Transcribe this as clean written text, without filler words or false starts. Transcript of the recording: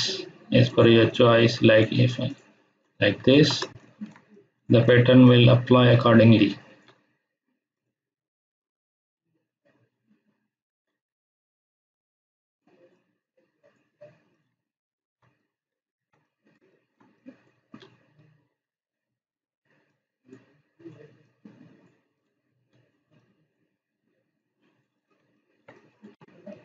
as per your choice, like this. The pattern will apply accordingly.